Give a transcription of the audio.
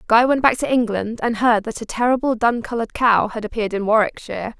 Guy went back to England and heard that a terrible dun-coloured cow had appeared in Warwickshire,